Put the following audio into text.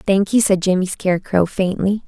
"Thank you," said Jimmy Scarecrow faintly.